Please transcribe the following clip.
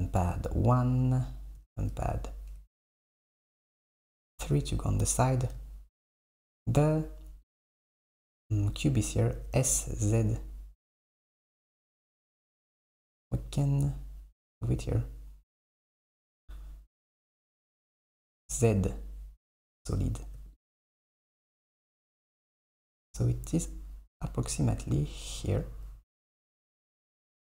pad 1 and pad 3 to go on the side. The cube is here, SZ. We can move it here. Z solid. So it is approximately here.